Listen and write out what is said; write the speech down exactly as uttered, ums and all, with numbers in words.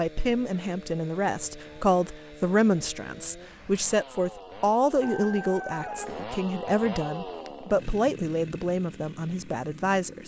by Pym and Hampden and the rest, called the Remonstrance, which set forth all the illegal acts that the king had ever done, but politely laid the blame of them on his bad advisers.